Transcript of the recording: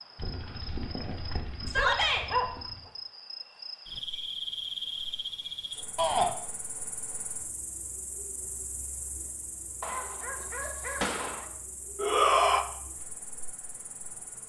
Stop it! Oh.